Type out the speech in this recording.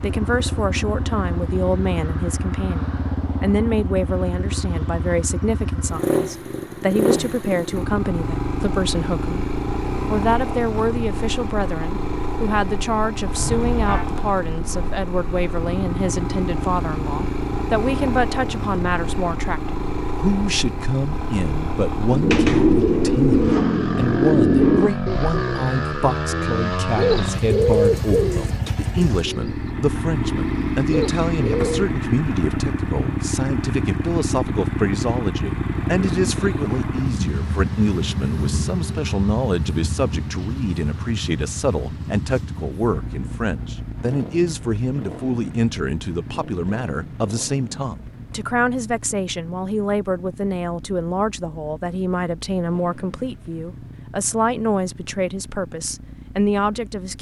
They conversed for a short time with the old man and his companion, and then made Waverley understand by very significant signs that he was to prepare to accompany them, the Burson Hookham, or that of their worthy official brethren, who had the charge of suing out the pardons of Edward Waverley and his intended father-in-law, that we can but touch upon matters more attractive. Who should come in but one king with teeth, and one great one-eyed fox-colored cat with his head barred over them? The Englishman, the Frenchman, and the Italian have a certain community of technical, scientific, and philosophical phraseology, and it is frequently easier for an Englishman with some special knowledge of his subject to read and appreciate a subtle and technical work in French than it is for him to fully enter into the popular matter of the same tongue. To crown his vexation while he labored with the nail to enlarge the hole that he might obtain a more complete view, a slight noise betrayed his purpose, and the object of his